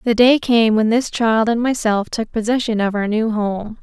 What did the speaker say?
The day came when this child and myself took possession of our new home.